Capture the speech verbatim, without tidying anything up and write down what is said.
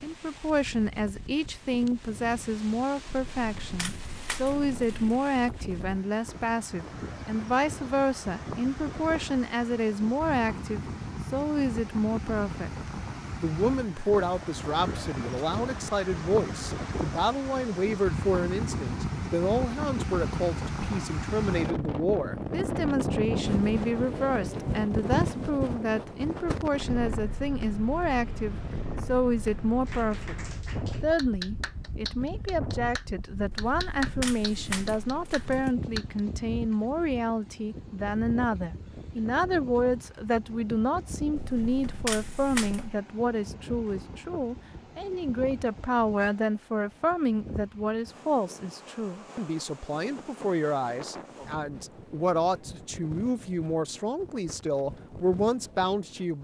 In proportion as each thing possesses more of perfection, so is it more active and less passive, and vice versa. In proportion as it is more active, so is it more perfect. The woman poured out this rhapsody in a loud, excited voice. The battle line wavered for an instant, then all hands were called to peace and terminated the war. This demonstration may be reversed, and thus prove that in proportion as a thing is more active, so is it more perfect. Thirdly, it may be objected that one affirmation does not apparently contain more reality than another. In other words, that we do not seem to need for affirming that what is true is true any greater power than for affirming that what is false is true. Be so pliant before your eyes, and what ought to move you more strongly still were once bound to you